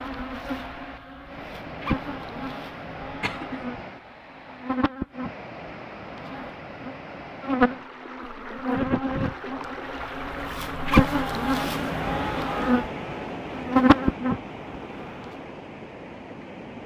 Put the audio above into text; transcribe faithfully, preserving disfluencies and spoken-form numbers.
(no speech)